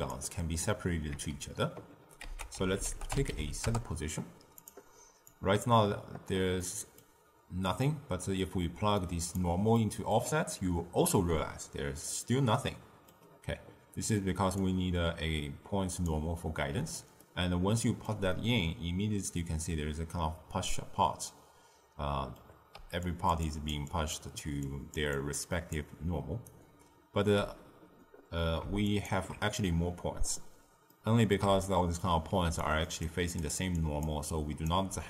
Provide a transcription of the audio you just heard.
dots can be separated to each other. So let's take a center position. Right now there's nothing, but if we plug this normal into offset, you will also realize there's still nothing. Okay, this is because we need a point normal for guidance, and once you put that in, immediately you can see there is a kind of push part. Every part is being pushed to their respective normal, but we have actually more points, only because all these kind of points are actually facing the same normal, so we do not